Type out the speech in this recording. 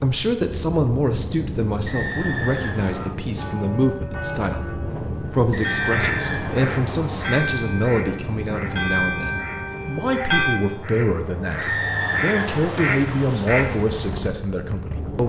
I'm sure that someone more astute than myself would have recognized the piece from the movement and style, from his expressions, and from some snatches of melody coming out of him now and then. My people were fairer than that. Their character made me a marvelous success in their company.